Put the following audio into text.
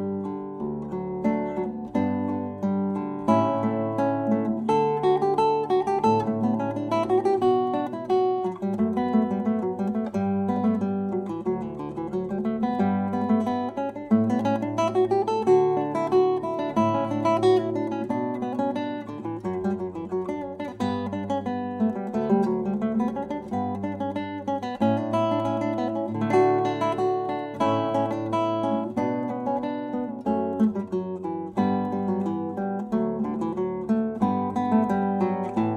(no speech)